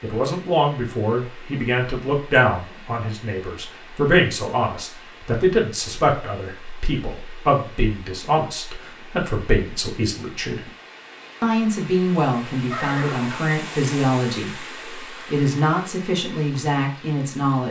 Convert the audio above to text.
It wasn't long before he began to look down on his neighbors for being so honest that they didn't suspect other people of being dishonest, and for being so easily cheated. Signs of being well can be founded on current physiology. It is not sufficiently exact in its knowledge.